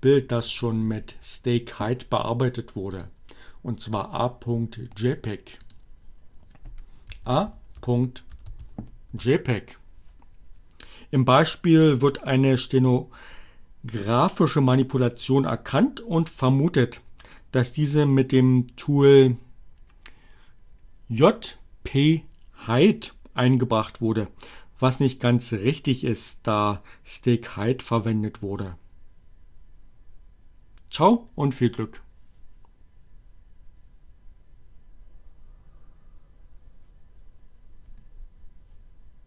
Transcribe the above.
Bild, das schon mit StakeHide bearbeitet wurde. Und zwar a.jpg. a.jpg. Im Beispiel wird eine stenografische Manipulation erkannt und vermutet, dass diese mit dem Tool jpHide eingebracht wurde, was nicht ganz richtig ist, da StakeHide verwendet wurde. Ciao und viel Glück!